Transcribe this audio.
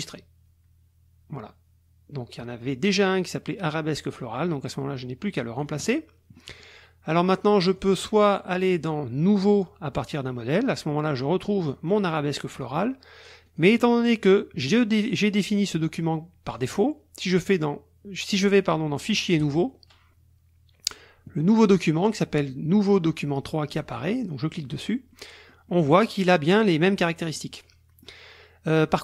Voilà. Donc il y en avait déjà un qui s'appelait Arabesque Florale, donc à ce moment-là je n'ai plus qu'à le remplacer. Alors maintenant je peux soit aller dans Nouveau à partir d'un modèle, à ce moment-là je retrouve mon Arabesque Florale, mais étant donné que j'ai défini ce document par défaut, si je vais dans Fichier Nouveau, le nouveau document qui s'appelle Nouveau document 3 qui apparaît, donc je clique dessus, on voit qu'il a bien les mêmes caractéristiques. Par